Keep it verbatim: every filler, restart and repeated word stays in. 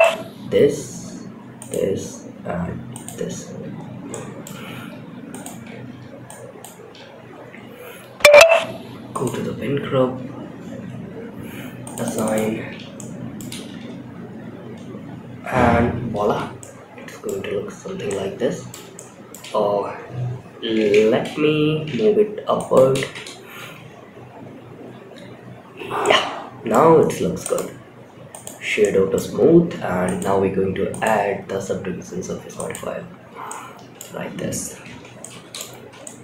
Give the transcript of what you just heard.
this, this, and this. Go to the pin group, assign, and voila, it's going to look something like this. Or let me move it upward. Yeah, now it looks good. Shadow to smooth, and now we're going to add the subdivision surface modifier like this.